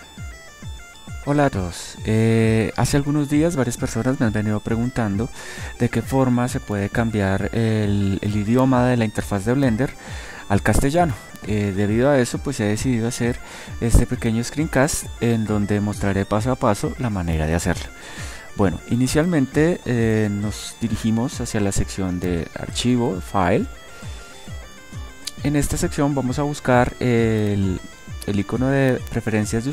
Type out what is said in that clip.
Hola a todos. Hace algunos días varias personas me han venido preguntando de qué forma se puede cambiar el idioma de la interfaz de Blender al castellano. Debido a eso pues he decidido hacer este pequeño screencast en donde mostraré paso a paso la manera de hacerlo. Bueno, inicialmente nos dirigimos hacia la sección de archivo, file. En esta sección vamos a buscar el icono de preferencias de